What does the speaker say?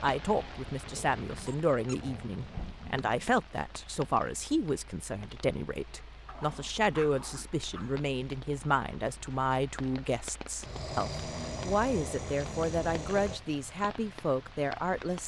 I talked with Mr. Samuelson during the evening, and I felt that, so far as he was concerned at any rate, not a shadow of suspicion remained in his mind as to my 2 guests' health. Why is it, therefore, that I grudge these happy folk their artless